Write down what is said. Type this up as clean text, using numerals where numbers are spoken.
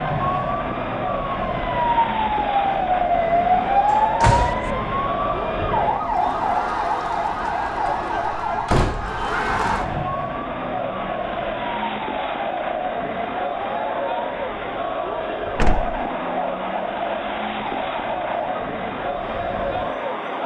(no speech)